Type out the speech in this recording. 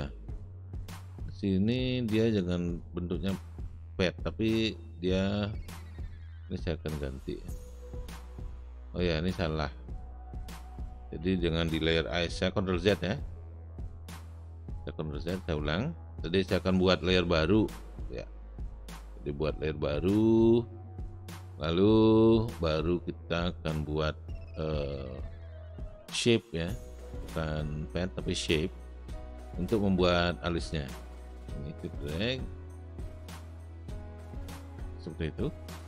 Sini dia jangan bentuknya pet, tapi dia ini saya akan ganti. Oh ya, ini salah. Jadi jangan di layer ice. Saya Ctrl Z ya. Saya Ctrl Z, saya ulang. Jadi saya akan buat layer baru ya. Jadi buat layer baru, lalu baru kita akan buat shape ya, bukan pet tapi shape untuk membuat alisnya. Ini kita drag seperti itu.